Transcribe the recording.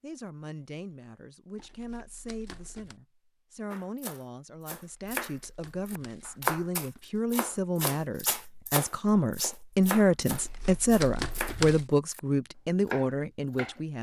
These are mundane matters which cannot save the sinner. Ceremonial laws are like the statutes of governments dealing with purely civil matters, as commerce, inheritance, etc., were the books grouped in the order in which we have